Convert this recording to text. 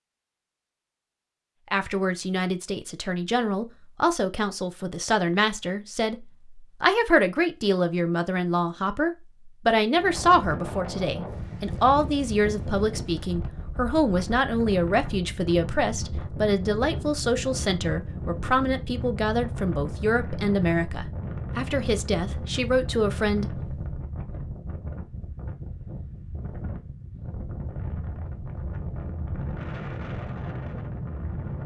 Afterwards, United States Attorney General, also counsel for the Southern Master, said, "I have heard a great deal of your mother-in-law, Hopper, but I never saw her before today. In all these years of public speaking, her home was not only a refuge for the oppressed, but a delightful social center where prominent people gathered from both Europe and America." After his death, she wrote to a friend,